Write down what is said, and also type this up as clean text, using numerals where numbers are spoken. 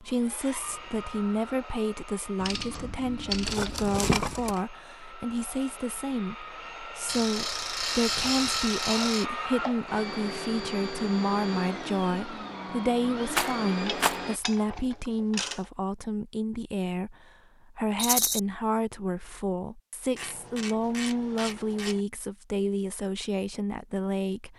She insists that he never paid the slightest attention to a girl before, and he says the same. So there can't be any hidden ugly feature to mar my joy. The day was fine, a snappy tinge of autumn in the air. Her head and heart were full. 6 long, lovely weeks of daily association at the lake,